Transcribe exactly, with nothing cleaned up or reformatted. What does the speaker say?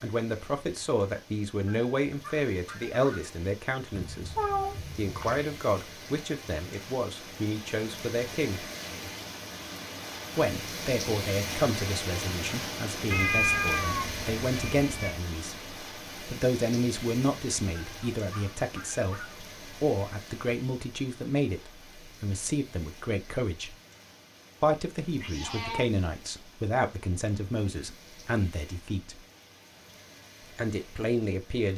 And when the prophet saw that these were no way inferior to the eldest in their countenances, he inquired of God which of them it was whom he chose for their king. When, therefore, they had come to this resolution, as being best for them, they went against their enemies. But those enemies were not dismayed, either at the attack itself, or at the great multitudes that made it, and received them with great courage. Fight of the Hebrews with the Canaanites, without the consent of Moses, and their defeat. And it plainly appeared